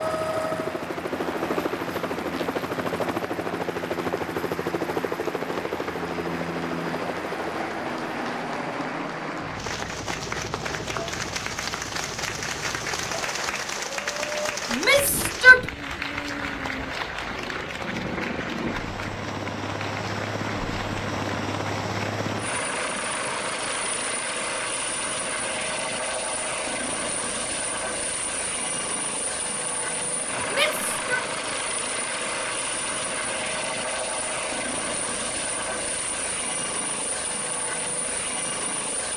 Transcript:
(no speech)